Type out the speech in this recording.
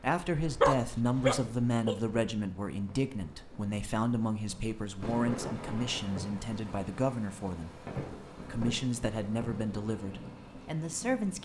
After his death, numbers of the men of the regiment were indignant when they found among his papers warrants and commissions intended by the governor for them, commissions that had never been delivered. And the servants